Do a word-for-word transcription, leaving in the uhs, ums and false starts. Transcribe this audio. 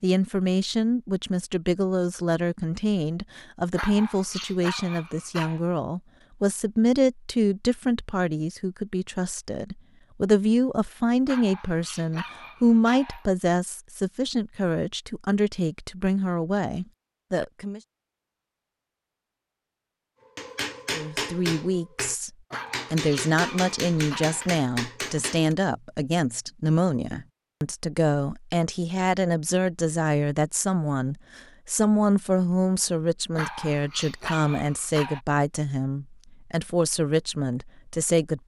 The information which Mister Bigelow's letter contained of the painful situation of this young girl was submitted to different parties who could be trusted, with a view of finding a person who might possess sufficient courage to undertake to bring her away. The commission three weeks, and there's not much in you just now to stand up against pneumonia. To go, and he had an absurd desire that someone, someone for whom Sir Richmond cared should come and say goodbye to him, and for Sir Richmond to say goodbye